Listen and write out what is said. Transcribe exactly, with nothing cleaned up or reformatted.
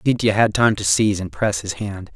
Aditya had time to seize and press his hand.